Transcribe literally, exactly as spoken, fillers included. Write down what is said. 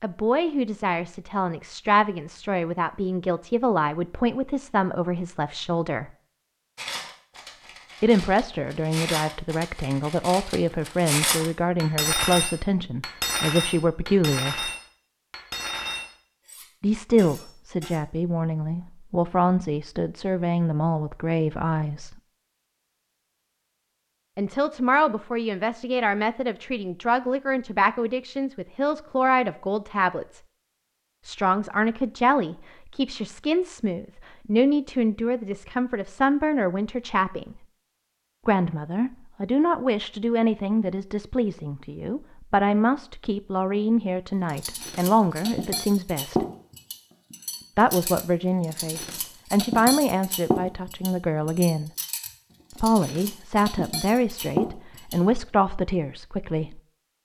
A boy who desires to tell an extravagant story without being guilty of a lie would point with his thumb over his left shoulder. It impressed her during the drive to the rectangle that all three of her friends were regarding her with close attention, as if she were peculiar. "Be still," said Jappy warningly, while Phronsie stood surveying them all with grave eyes. "Until tomorrow before you investigate our method of treating drug, liquor, and tobacco addictions with Hill's Chloride of Gold tablets. Strong's Arnica Jelly keeps your skin smooth. No need to endure the discomfort of sunburn or winter chapping." "Grandmother, I do not wish to do anything that is displeasing to you, but I must keep Laureen here tonight, and longer if it seems best." That was what Virginia faced, and she finally answered it by touching the girl again. Polly sat up very straight and whisked off the tears quickly.